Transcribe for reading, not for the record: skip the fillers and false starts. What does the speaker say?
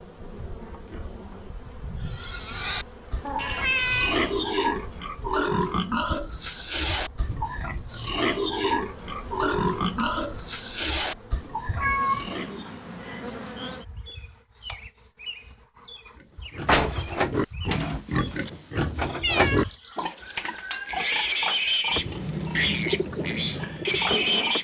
(no speech)